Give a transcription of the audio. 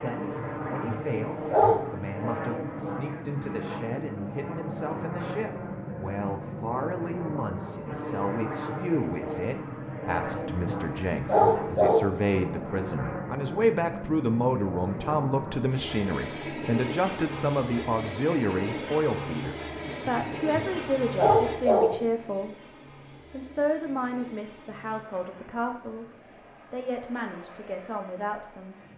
Then, when he failed, the man must have sneaked into the shed and hidden himself in the ship. Well, Farley Munson, so it's you, is it? Asked Mr. Jenks as he surveyed the prisoner. On his way back through the motor room, Tom looked to the machinery and adjusted some of the auxiliary oil feeders. But whoever is diligent will soon be cheerful, and though the miners missed the household of the castle, they yet managed to get on without them.